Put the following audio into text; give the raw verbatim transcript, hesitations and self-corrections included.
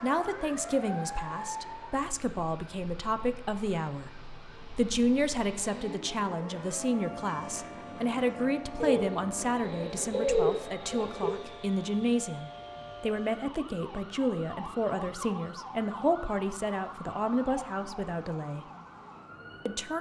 Now that Thanksgiving was past, basketball became the topic of the hour. The juniors had accepted the challenge of the senior class and had agreed to play them on Saturday, December twelfth at two o'clock in the gymnasium. They were met at the gate by Julia and four other seniors, and the whole party set out for the Omnibus House without delay. It turned